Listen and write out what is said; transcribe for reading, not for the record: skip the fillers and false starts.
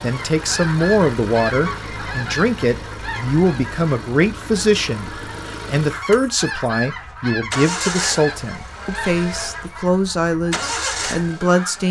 Then take some more of the water and drink it, and you will become a great physician. And the third supply you will give to the Sultan. The face, the closed eyelids, and the blood-stained